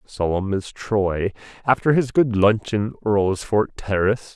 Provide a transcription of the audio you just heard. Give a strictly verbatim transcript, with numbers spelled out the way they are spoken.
solemn as Troy, after his good lunch in Earlsfort Terrace,